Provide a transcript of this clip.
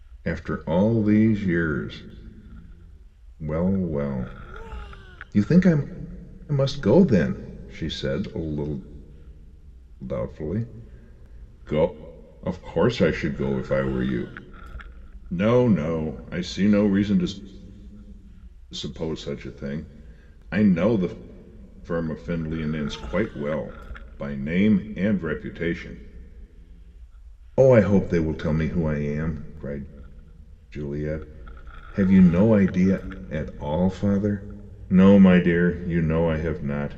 After all these years. Well, well. You think I must go, then? She said, a little doubtfully. Go? Of course I should go if I were you. No, no, I see no reason to suppose such a thing. I know the firm of Findlay & Ince quite well, by name and reputation. Oh, I hope they will tell me who I am, cried Juliet. Have you no idea at all, father? No, my dear, you know I have not.